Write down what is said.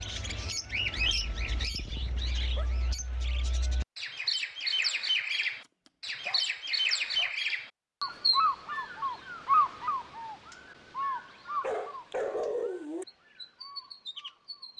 (no speech)